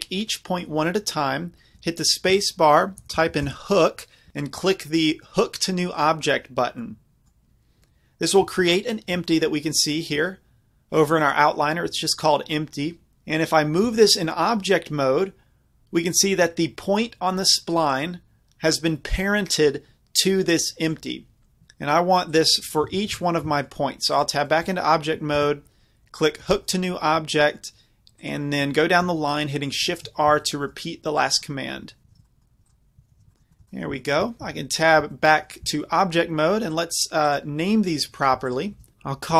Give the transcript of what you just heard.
each point one at a time, hit the space bar, type in hook, and click the Hook to New Object button. This will create an empty that we can see here. Over in our outliner, it's just called empty. And if I move this in object mode, we can see that the point on the spline has been parented to this empty. And I want this for each one of my points. So I'll tab back into object mode, click Hook to New Object, and then go down the line hitting Shift R to repeat the last command. There we go. I can tab back to object mode, and let's name these properly. I'll call